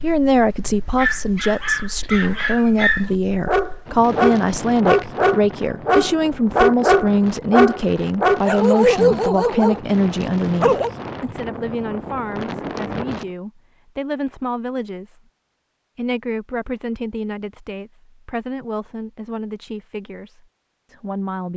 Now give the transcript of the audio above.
Here and there I could see puffs and jets of steam curling up into the air, called in Icelandic reykir, issuing from thermal springs and indicating, by their motion, the volcanic energy underneath. Instead of living on farms, as we do, they live in small villages. In a group representing the United States, President Wilson is one of the chief figures. 1 mile